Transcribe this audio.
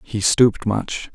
He stooped much.